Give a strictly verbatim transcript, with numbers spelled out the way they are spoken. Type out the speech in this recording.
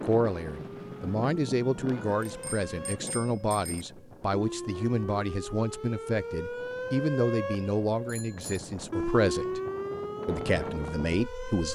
Corollary. The mind is able to regard as present external bodies by which the human body has once been affected, even though they be no longer in existence or present. When the captain of the maid, who was